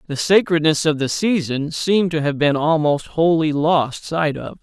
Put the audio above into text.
The sacredness of the season seemed to have been almost wholly lost sight of.